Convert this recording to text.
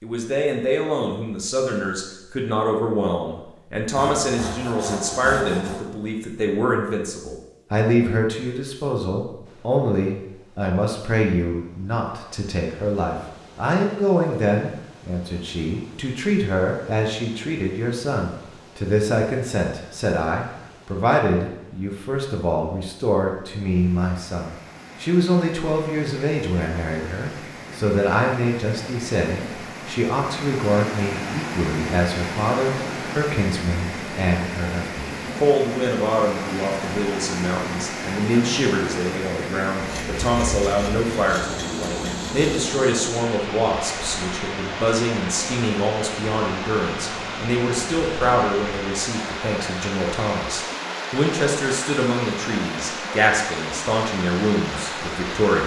It was they and they alone whom the Southerners could not overwhelm, and Thomas and his generals inspired them with the belief that they were invincible. I leave her to your disposal, only I must pray you not to take her life. I am going then, answered she, to treat her as she treated your son. To this I consent, said I, provided you first of all restore to me my son. She was only 12 years of age when I married her, so that I may justly say, she ought to regard me equally as her father, her kinsman, and her husband. Cold wind of autumn blew off the hills and mountains, and the men shivered as they lay on the ground, but Thomas allowed no fires to be lighted. They had destroyed a swarm of wasps, which had been buzzing and stinging almost beyond endurance, and they were still prouder when they received the thanks of General Thomas. The Winchesters stood among the trees, gasping and staunching their wounds, but victorious.